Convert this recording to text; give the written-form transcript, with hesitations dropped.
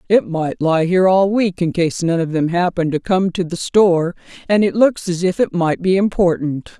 It might lie here all week in case none of them happen to come to the store, and it looks as if it might be important.